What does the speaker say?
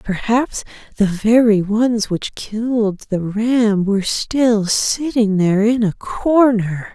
Perhaps the very ones which killed the ram were still sitting there in a corner.